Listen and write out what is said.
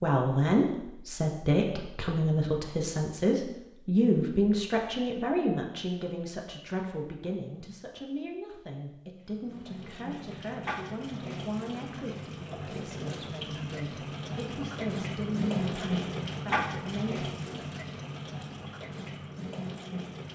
"Well, then," said Dick, coming a little to his senses, "you've been stretching it very much in giving such a dreadful beginning to such a mere nothing." It didn't occur to her to wonder why everything this was very good, because there still remained the fact that many